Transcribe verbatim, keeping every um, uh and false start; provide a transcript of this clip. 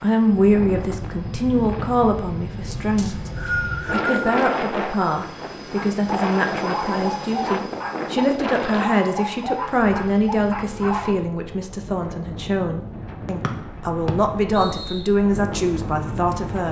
I am weary of this continual call upon me for strength. I could bear up to papa, because that is a natural pious duty." She lifted up her head as if she took pride in any delicacy of feeling which Mr. Thornton had shown. "I will not be daunted from doing as I choose by the thought of her.